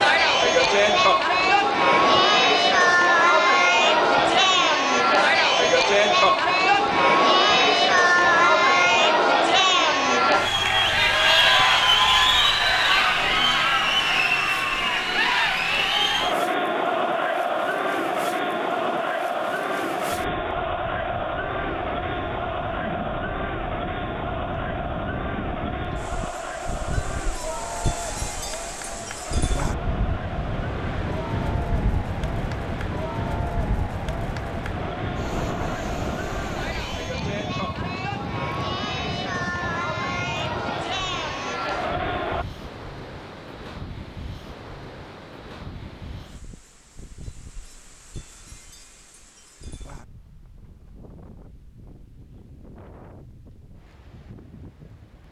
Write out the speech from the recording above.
(no speech)